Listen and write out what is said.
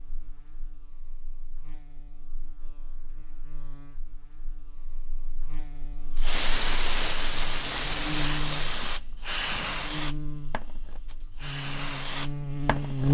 (no speech)